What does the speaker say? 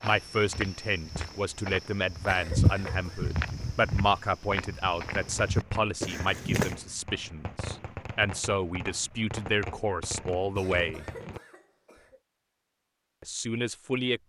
My first intent was to let them advance unhampered, but Maka pointed out that such a policy might give them suspicions, and so we disputed their course all the way. As soon as fully equipped,